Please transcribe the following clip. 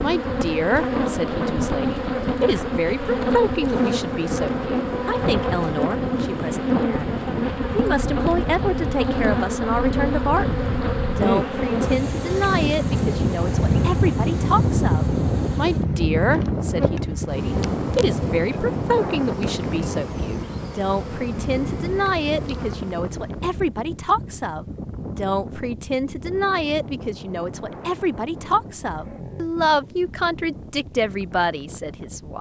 "My dear," said he to his lady, "it is very provoking that we should be so near. I think, Elinor," she presently added, "we must employ Edward to take care of us on our return to Barton. Don't pretend to deny it, because you know it's what everybody talks of." "My dear," said he to his lady, "it is very provoking that we should be so near." "Don't pretend to deny it, because you know it's what everybody talks of." "Don't pretend to deny it, because you know it's what everybody talks of." "Love, you contradict everybody," said his wife.